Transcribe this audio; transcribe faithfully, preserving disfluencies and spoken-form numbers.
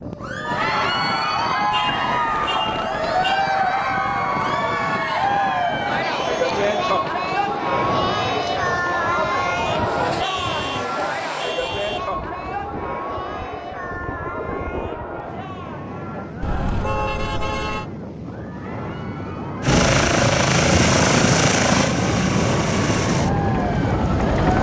Rigoletto. Rigoletto.